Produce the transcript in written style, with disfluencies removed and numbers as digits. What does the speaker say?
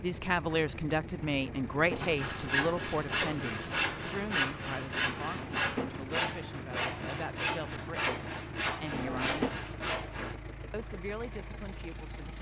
These cavaliers conducted me in great haste to the little port of Tenby, threw me, rather than embark me, into a little fishing boat about to sail for Britain, and here I am. O severely disciplined pupils for the